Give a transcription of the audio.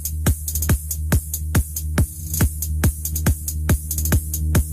(no speech)